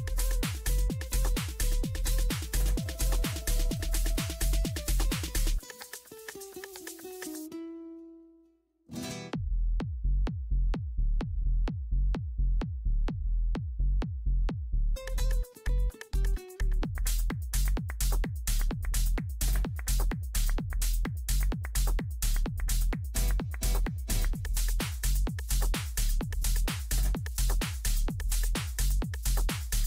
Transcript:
(no speech)